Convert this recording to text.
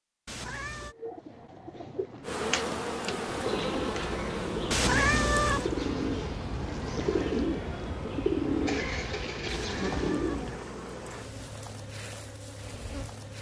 (no speech)